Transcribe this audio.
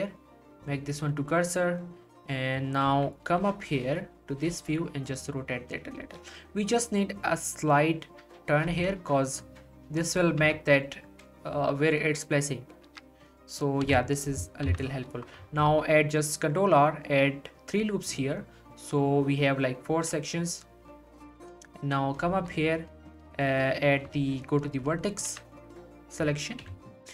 make this one to cursor, and now come up here to this view and just rotate that a little. We just need a slight turn here because this will make that where it's placing. So yeah, this is a little helpful. Now add just Ctrl R, add 3 loops here, so we have like 4 sections. Now come up here, go to the vertex selection,